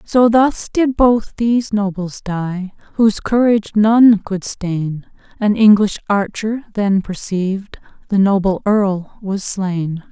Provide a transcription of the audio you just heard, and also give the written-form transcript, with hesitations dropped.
So thus did both these nobles die, whose courage none could stain. An English archer then perceived the noble Earl was slain.